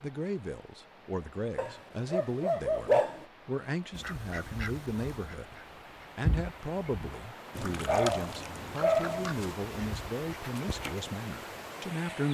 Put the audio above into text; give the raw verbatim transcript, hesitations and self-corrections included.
The Grayvilles, or the Gregs, as he believed they were, were anxious to have him leave the neighborhood, and had probably, through their agents, caused his removal in this very promiscuous manner. Soon after